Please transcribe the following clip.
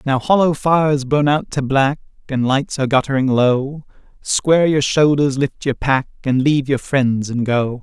Now hollow fires burn out to black, and lights are guttering low. Square your shoulders, lift your pack, and leave your friends and go.